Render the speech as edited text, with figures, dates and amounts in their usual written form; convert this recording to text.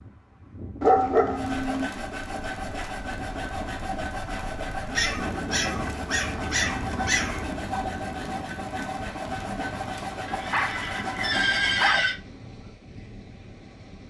(no speech)